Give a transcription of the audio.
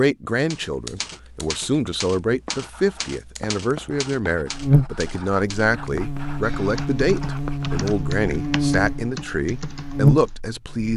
great-grandchildren and were soon to celebrate the 50th anniversary of their marriage, but they could not exactly recollect the date. And old Granny sat in the tree and looked as pleased